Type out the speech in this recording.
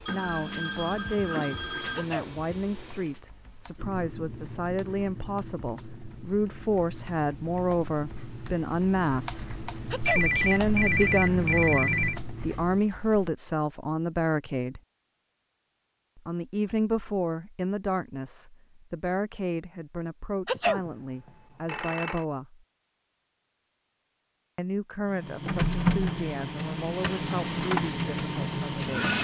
Now, in broad daylight, in that widening street, surprise was decidedly impossible. Rude force had, moreover, been unmasked, and the cannon had begun the roar. The army hurled itself on the barricade. On the evening before, in the darkness, the barricade had been approached silently, as by a boa. A new current of such enthusiasm, Romola was helped through these difficult 7 days.